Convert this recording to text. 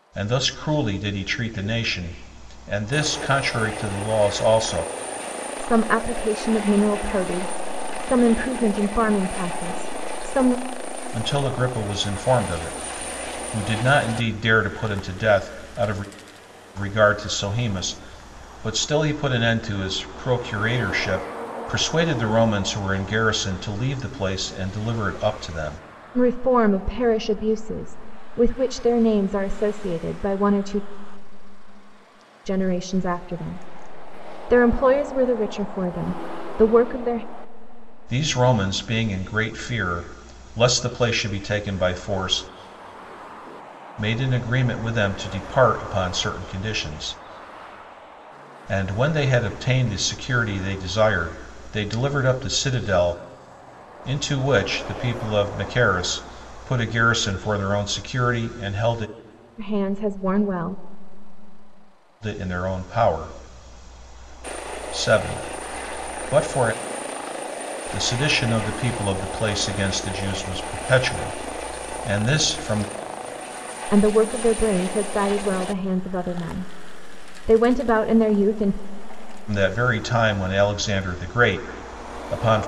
And thus cruelly did he treat the nation, and this contrary to the laws also. Some application of mineral produce, some improvement in farming practice, some... Until Agrippa was informed of it, who did not indeed dare to put him to death out of regard to Sohemus, but still he put an end to his procuratorship, persuaded the Romans who were in garrison to leave the place and deliver it up to them. Reform of parish abuses, with which their names are associated by 1 or 2 generations after them. Their employers were the richer for them, the work of their... These Romans, being in great fear, lest the place should be taken by force, made an agreement with them to depart upon certain conditions. And when they had obtained the security they desired, they delivered up the citadel, into which the people of Machaerus put a garrison for their own security and held it. Their hands has worn well. In their own power. 7. But for it, the sedition of the people of the place against the Jews was perpetual, and this from... And the work of their brains has guided well the hands of other men. They went about in their youth and... From that very time when Alexander the Great, upon